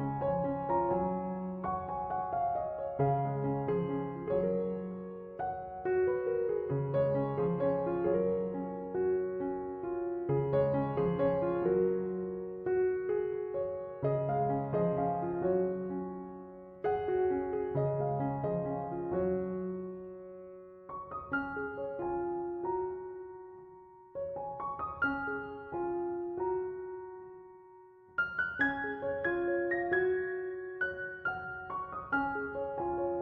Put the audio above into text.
(no speech)